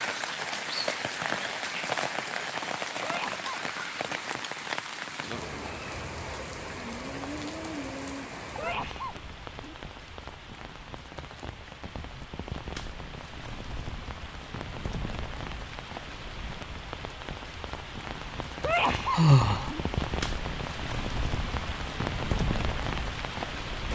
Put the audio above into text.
(no speech)